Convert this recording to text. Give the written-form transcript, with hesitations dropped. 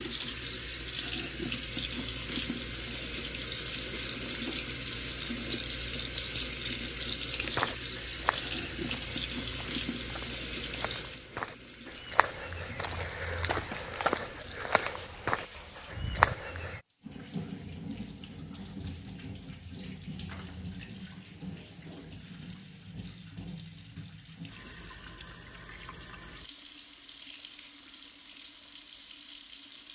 (no speech)